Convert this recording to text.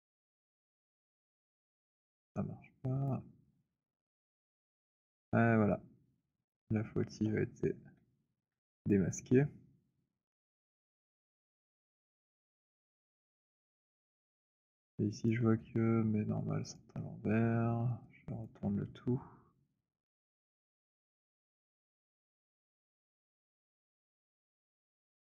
Ça marche pas. Voilà, la fautive a été démasquée. Et ici je vois que mes normales sont à l'envers, je retourne le tout.